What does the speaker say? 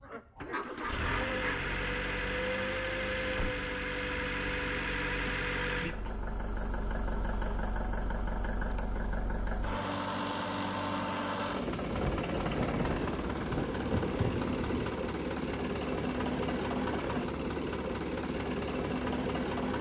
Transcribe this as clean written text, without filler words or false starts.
(no speech)